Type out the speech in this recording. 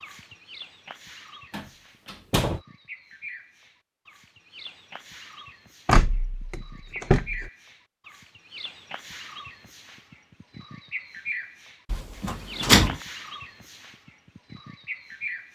(no speech)